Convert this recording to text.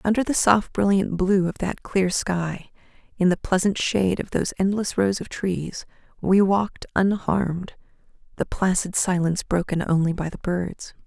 Under the soft, brilliant blue of that clear sky, in the pleasant shade of those endless rows of trees, we walked unharmed, the placid silence broken only by the birds.